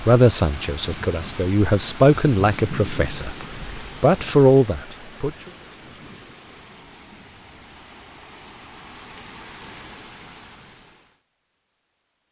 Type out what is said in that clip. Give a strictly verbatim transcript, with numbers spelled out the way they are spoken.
"Brother Sancho," said Carrasco, "you have spoken like a professor, but for all that, put your...